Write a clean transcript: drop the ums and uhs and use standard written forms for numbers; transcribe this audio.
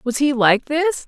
Was he like this?